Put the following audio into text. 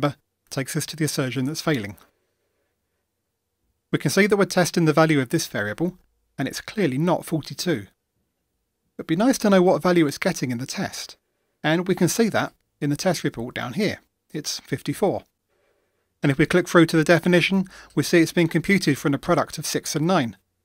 takes us to the assertion that's failing. We can see that we're testing the value of this variable, and it's clearly not 42. It'd be nice to know what value it's getting in the test, and we can see that in the test report down here. It's 54. And if we click through to the definition, we see it's been computed from the product of 6 and 9,